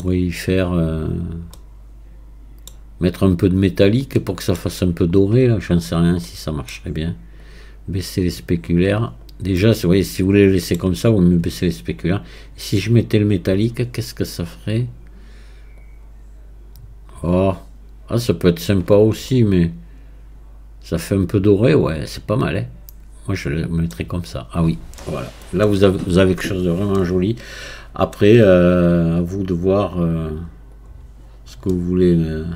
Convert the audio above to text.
On va y faire mettre un peu de métallique pour que ça fasse un peu doré. Je ne sais rien si ça marcherait bien. Baisser les spéculaires. Déjà, vous voyez, si vous voulez les laisser comme ça, vous me baissez les spéculaires. Si je mettais le métallique, qu'est-ce que ça ferait? Oh, ah, ça peut être sympa aussi, mais ça fait un peu doré. Ouais, c'est pas mal. Hein. Moi, je le mettrais comme ça. Ah oui, voilà. Là, vous avez quelque chose de vraiment joli. Après, à vous de voir ce que vous voulez.